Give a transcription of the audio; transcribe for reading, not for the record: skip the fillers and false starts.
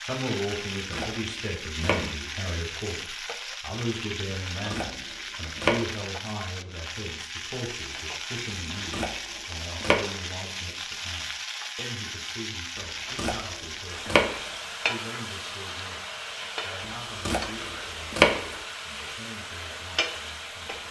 Some were walking with a heavy step as many who carried a torch. Others were bearing lanterns, and a few held high over their heads the torches which Fishermen used when they were holding light next to camp. Then he could see himself just out of the person. He leaned his sword north. They were now going to do it for them, and returned to their life.